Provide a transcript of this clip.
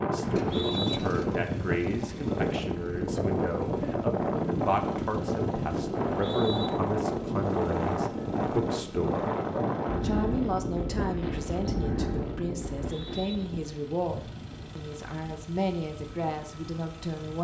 Unturned at Gray's confectioner's window, and bought tarts and puffs from Reverend Thomas Conroy's bookstore. Charming lost no time in presenting it to the princess and claiming his reward. In his eyes, many as the grass, we do not turn away.